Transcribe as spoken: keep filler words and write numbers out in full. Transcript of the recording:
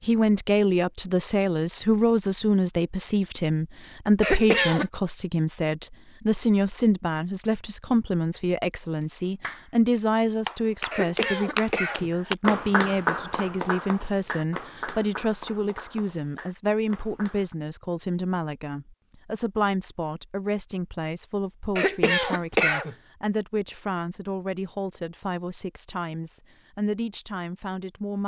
He went gaily up to the sailors, who rose as soon as they perceived him, and the patron, accosting him, said, "The Signor Sindbad has left his compliments for your Excellency, and desires us to express the regret he feels at not being able to take his leave in person, but he trusts you will excuse him, as very important business calls him to Malaga, a sublime spot, a resting place full of poetry and character, and at which France had already halted five or six times, and that each time found it more